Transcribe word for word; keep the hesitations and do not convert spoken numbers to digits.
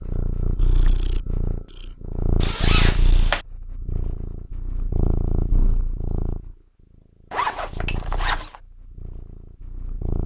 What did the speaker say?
(no speech)